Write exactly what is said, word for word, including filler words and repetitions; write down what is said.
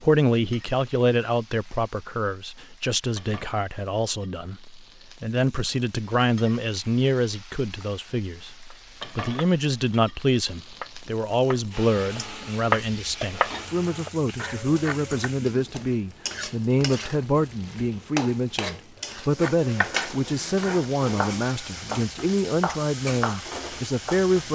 Accordingly, he calculated out their proper curves, just as Descartes had also done, and then proceeded to grind them as near as he could to those figures. But the images did not please him. They were always blurred and rather indistinct. Rumors afloat as to who their representative is to be, the name of Ted Barton being freely mentioned. But the betting, which is seven to one on the master against any untried man, is a fair reflection